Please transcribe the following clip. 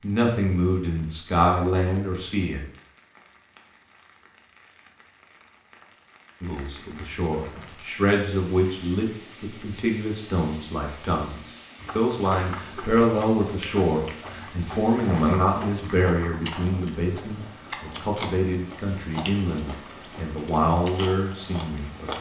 Nothing moved in sky, land, or sea. Of the shore, shreds of which licked the contiguous stones like tongues. Hills lying parallel with the shore and forming a monotonous barrier between the basin of cultivated country inland and the wilder scenery of